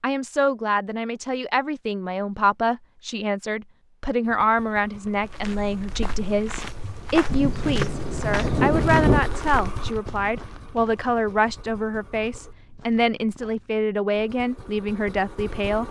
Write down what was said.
"I am so glad that I may tell you everything, my own papa," she answered, putting her arm around his neck and laying her cheek to his. "If you please, sir, I would rather not tell," she replied, while the color rushed over her face and then instantly faded away again, leaving her deathly pale.